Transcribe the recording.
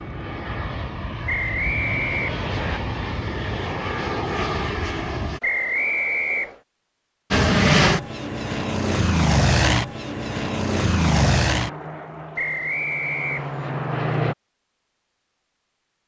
(no speech)